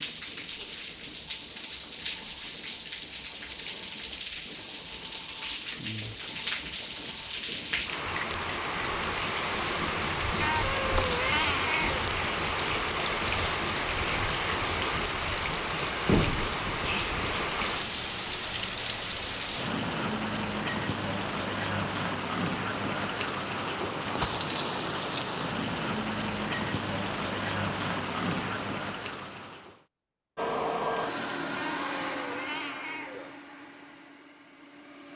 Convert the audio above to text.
(no speech)